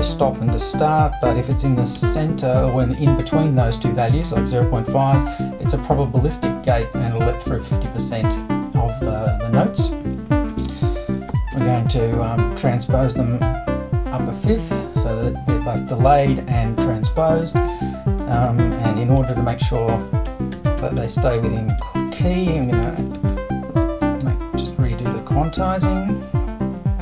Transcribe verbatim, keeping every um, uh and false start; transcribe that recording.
stop and to start, but if it's in the center or in between those two values, like zero point five, it's a probabilistic gate and it'll let through fifty percent of the, the notes. We're going to um, transpose them up a fifth so that they're both delayed and transposed. Um, and in order to make sure that they stay within key, I'm going to make, just redo the quantizing.